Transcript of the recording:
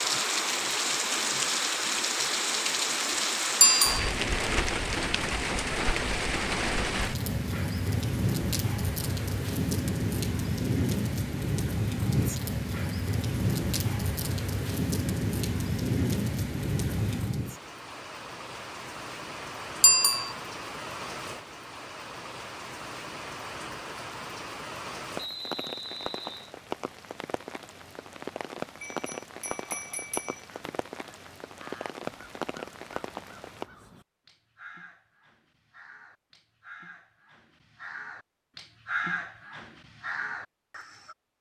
(no speech)